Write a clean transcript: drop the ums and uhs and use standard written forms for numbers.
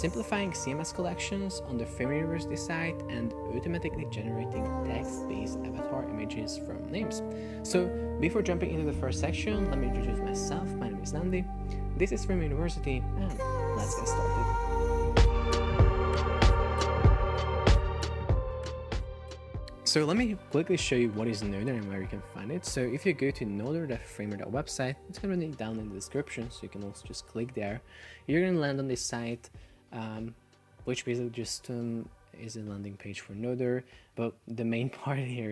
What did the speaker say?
simplifying CMS collections on the Film University site, and automatically generating text-based avatar images from names. So before jumping into the first section, let me introduce myself. My name is Nandi, this is Film University, and let's get started. So let me quickly show you what is Nodar and where you can find it. So if you go to nodar.framer website, it's going to be down in the description, so you can also just click there. You're going to land on this site, which basically just is a landing page for Nodar, but the main part here